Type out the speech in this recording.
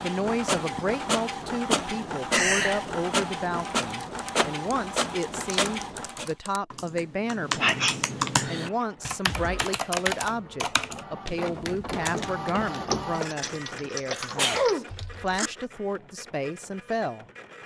The noise of a great multitude of people poured up over the balcony, and once it seemed the top of a banner pole, and once some brightly colored object, a pale blue cap or garment thrown up into the air perhaps, flashed athwart the space and fell.